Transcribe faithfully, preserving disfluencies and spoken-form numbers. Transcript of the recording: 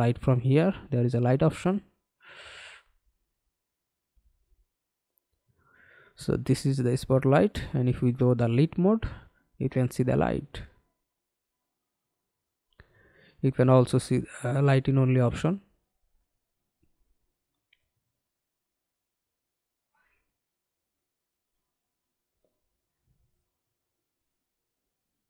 light from here. There is a light option. So this is the spotlight, and if we go the lit mode, you can see the light. You can also see uh, light in only option.